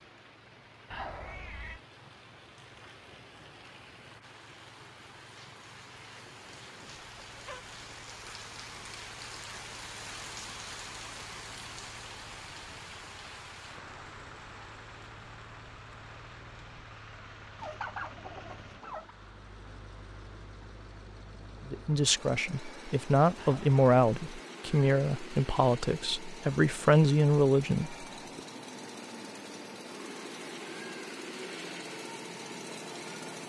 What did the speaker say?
Indiscretion, if not of immorality, chimera in politics, every frenzy in religion.